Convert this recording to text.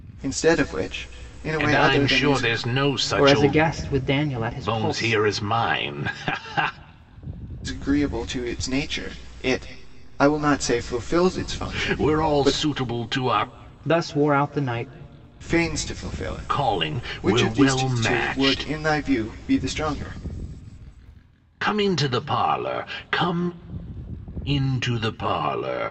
Instead of which, in a way other than... I'm sure there's no such... Or as a guest with Daniel at his pulse. Bones here is mine. Agreeable to its nature. It, I will not say fulfills its function. We're all suitable to our... Thus wore out the night. Feigns to fulfill it. Calling, which of these two would, in thy view, be the stronger? Come into the parlor. Come into the parlor.